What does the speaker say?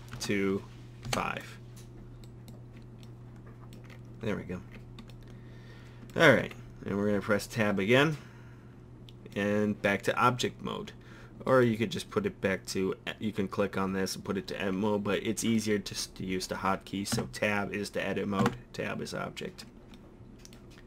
2, 5. There we go. Alright, and we're going to press tab again and back to object mode. Or you could just put it back to, you can click on this and put it to edit mode, but it's easier just to use the hotkey. So tab is the edit mode, tab is object.